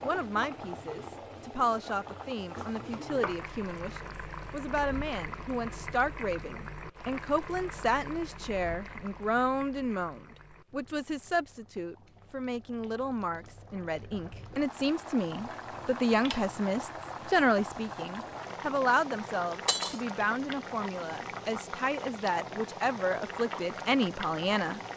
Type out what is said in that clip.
One of my pieces, to polish off a theme on the futility of human wishes, was about a man who went stark raving, and Copeland sat in his chair and groaned and moaned, which was his substitute for making little marks in red ink. And it seems to me that the young pessimists, generally speaking, have allowed themselves to be bound in a formula as tight as that which ever afflicted any Pollyanna.